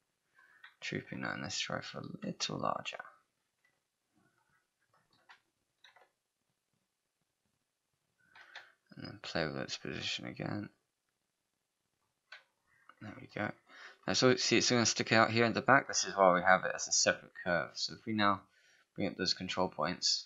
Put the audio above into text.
3P9, let's try for a little larger. And then play with its position again. There we go. Now, so see, it's going to stick out here in the back. This is why we have it as a separate curve. So if we now bring up those control points,